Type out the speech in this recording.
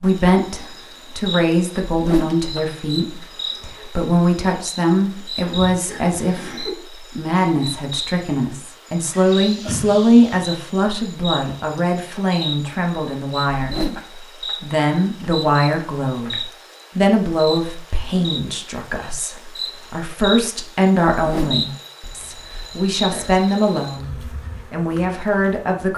We bent to raise the golden one to their feet, but when we touched them, it was as if madness had stricken us. And slowly, as a flush of blood, a red flame trembled in the wire. Then the wire glowed. Then a blow of pain struck us. Our first and our only. We shall spend them alone, and we have heard of the